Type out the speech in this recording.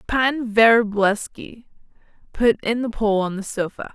Pan Verbleski put in the pole on the sofa.